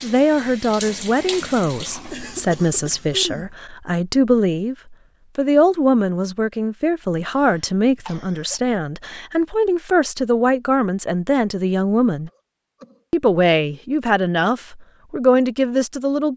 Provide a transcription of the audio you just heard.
"They are her daughter's wedding clothes," said Mrs. Fisher, "I do believe," for the old woman was working fearfully hard to make them understand, and pointing first to the white garments and then to the young woman. "Keep away, you've had enough. We're going to give this to the little